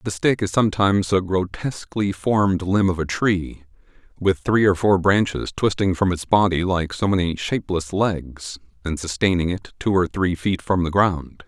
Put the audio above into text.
The stick is sometimes a grotesquely formed limb of a tree, with 3 or 4 branches twisting from its body like so many shapeless legs and sustaining it 2 or 3 feet from the ground.